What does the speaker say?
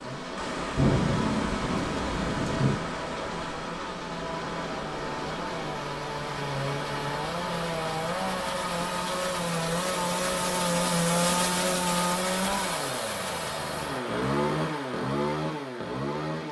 (no speech)